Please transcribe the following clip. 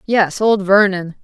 Yes, Old Vernon.